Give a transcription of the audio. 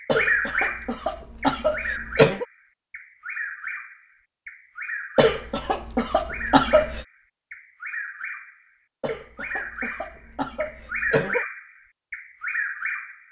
(no speech)